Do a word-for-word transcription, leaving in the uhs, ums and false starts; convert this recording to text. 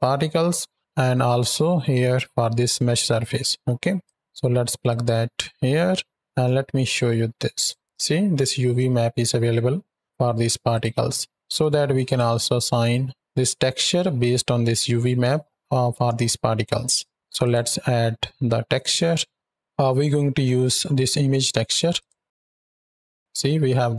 particles, and also here for this mesh surface. Okay, so let's plug that here and let me show you this. See, this U V map is available for these particles, so that we can also assign this texture based on this U V map uh, for these particles. So let's add the texture. Uh, we're going to use this image texture. See, we have